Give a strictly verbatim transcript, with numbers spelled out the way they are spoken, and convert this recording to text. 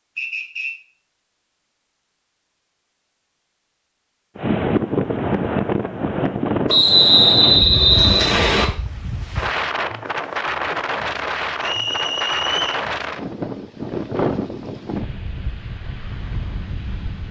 (no speech)